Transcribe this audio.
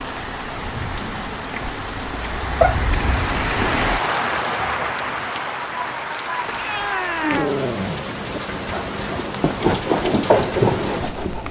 (no speech)